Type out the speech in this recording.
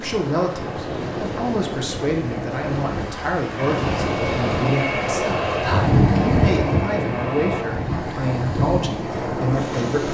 Social relatives have almost persuaded me that I am not entirely worthless and beneath myself. You made light of my wayfaring, by indulging in my favorite